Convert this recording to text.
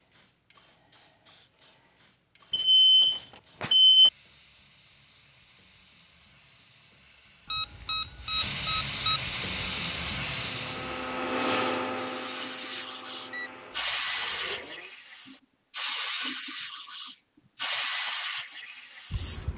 (no speech)